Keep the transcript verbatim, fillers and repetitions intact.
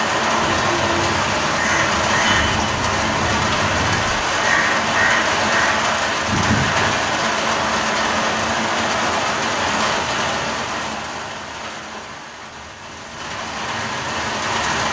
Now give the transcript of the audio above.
(no speech)